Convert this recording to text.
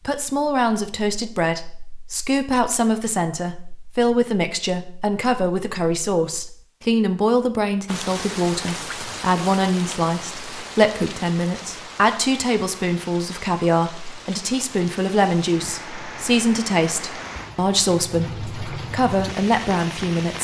Put small rounds of toasted bread, scoop out some of the centre, fill with the mixture and cover with the curry sauce. Clean and boil the brains in salted water. Add 1 onion sliced. Let cook 10 minutes. Add 2 tablespoonfuls of caviar and a teaspoonful of lemon juice. Season to taste. Large saucepan. Cover and let brown a few minutes.